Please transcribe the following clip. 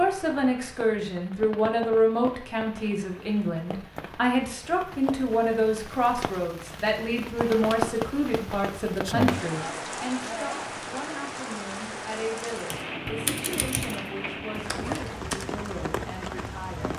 In the course of an excursion through one of the remote counties of England, I had struck into one of those crossroads that lead through the more secluded parts of the country, and stopped one afternoon at a village, the situation of which was beautifully rural and retired.